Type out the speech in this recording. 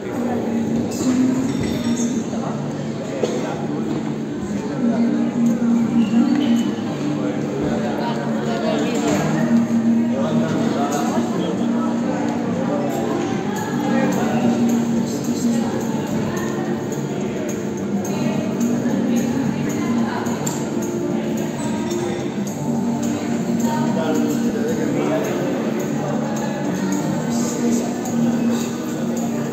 (no speech)